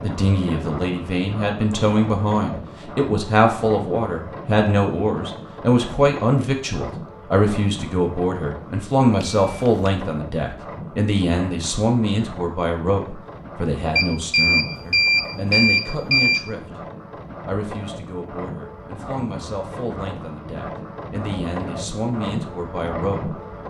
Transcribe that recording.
The dinghy of the Lady Vain had been towing behind. It was half full of water, had no oars, and was quite unvictualled. I refused to go aboard her, and flung myself full length on the deck. In the end, they swung me into her by a rope, for they had no stern ladder, and then they cut me adrift. I refused to go aboard her, and flung myself full length on the deck. In the end, they swung me into her by a rope,